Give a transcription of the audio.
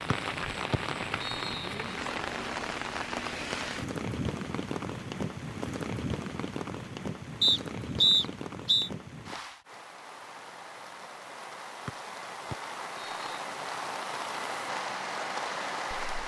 (no speech)